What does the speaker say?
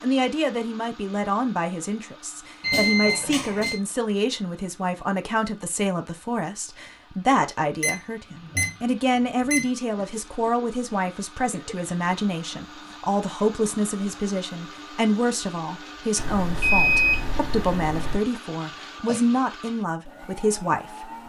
and the idea that he might be led on by his interests, that he might seek a reconciliation with his wife on account of the sale of the forest, that idea hurt him. And again, every detail of his quarrel with his wife was present to his imagination, all the hopelessness of his position, and worst of all, his own fault. The respectable man of 34 was not in love with his wife,